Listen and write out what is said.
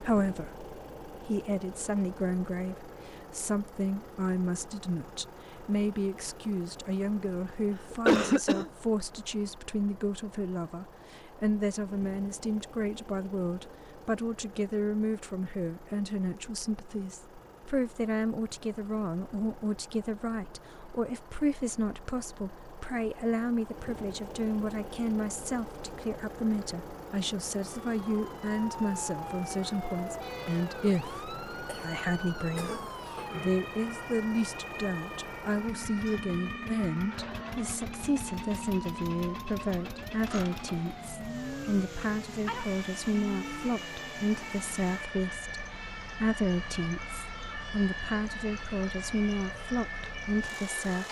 However, he added, suddenly grown grave, something I must admit may be excused. A young girl who finds herself forced to choose between the guilt of her lover and that of a man is deemed great by the world, but altogether removed from her and her natural sympathies. Prove that I am altogether wrong or altogether right, or if proof is not possible, pray allow me the privilege of doing what I can myself to clear up the matter. I shall satisfy you and myself on certain points, and if I had any brain, there is the least doubt I will see you again, and the success of this interview provoked other attempts, and the part of the reporters who now flocked into the southwest. Other attempts on the part of the reporters who now flocked into the south.